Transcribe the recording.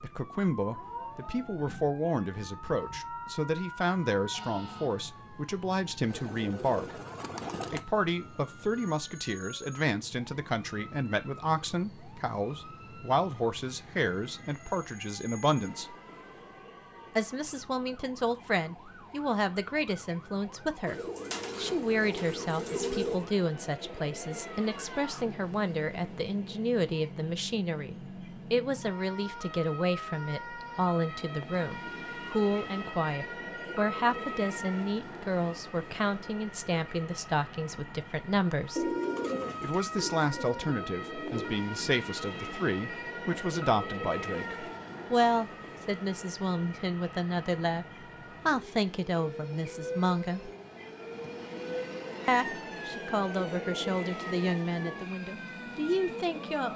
At Coquimbo the people were forewarned of his approach, so that he found there a strong force, which obliged him to re-embark. A party of 30 musketeers advanced into the country and met with oxen, cows, wild horses, hares, and partridges in abundance. As Mrs. Wilmington's old friend, you will have the greatest influence with her. She wearied herself, as people do in such places, in expressing her wonder at the ingenuity of the machinery. It was a relief to get away from it all into the room, cool and quiet, where half a dozen neat girls were counting and stamping the stockings with different numbers. It was this last alternative, as being the safest of the 3, which was adopted by Drake. "Well," said Mrs. Wilmington with another laugh, "I'll think it over, Mrs. Munger. Jack," she called over her shoulder to the young man at the window, "do you think your